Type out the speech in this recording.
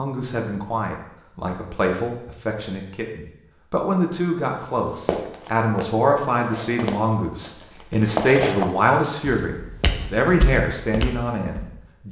Mongoose had been quiet, like a playful, affectionate kitten. But when the two got close, Adam was horrified to see the mongoose, in a state of the wildest fury, with every hair standing on end,